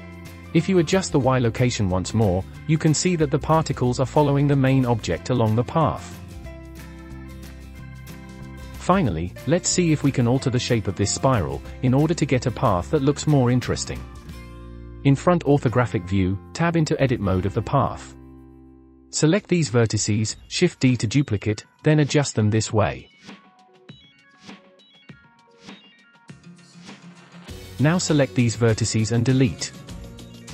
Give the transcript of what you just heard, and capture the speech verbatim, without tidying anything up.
If you adjust the Y location once more, you can see that the particles are following the main object along the path. Finally, let's see if we can alter the shape of this spiral, in order to get a path that looks more interesting. In Front Orthographic View, tab into Edit Mode of the path. Select these vertices, Shift D to duplicate, then adjust them this way. Now select these vertices and delete.